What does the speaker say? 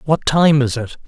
What time is it?